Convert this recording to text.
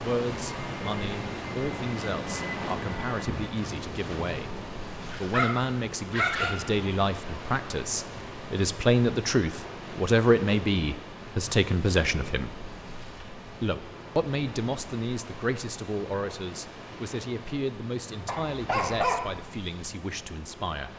Words, money, all things else are comparatively easy to give away. But when a man makes a gift of his daily life and practice, it is plain that the truth, whatever it may be, has taken possession of him. Look, what made Demosthenes the greatest of all orators was that he appeared the most entirely possessed by the feelings he wished to inspire.